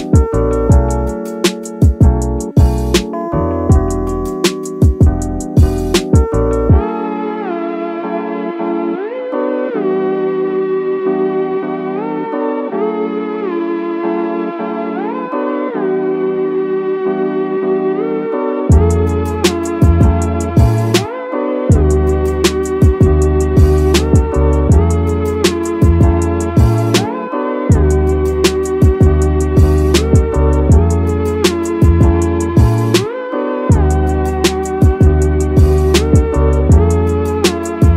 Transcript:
(no speech)